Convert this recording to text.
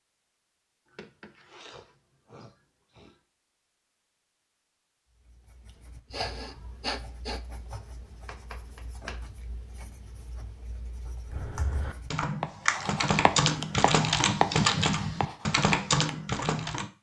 (no speech)